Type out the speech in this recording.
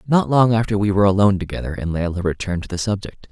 Not long after we were alone together and Layla returned to the subject.